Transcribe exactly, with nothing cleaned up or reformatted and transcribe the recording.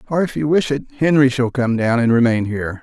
Or if you wish it, Henry shall come down and remain here.